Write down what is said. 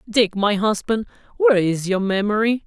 Dick, my husband, where is your memory?